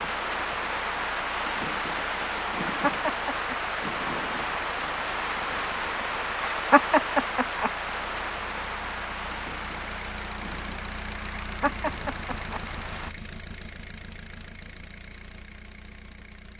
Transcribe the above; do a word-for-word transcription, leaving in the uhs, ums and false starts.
(no speech)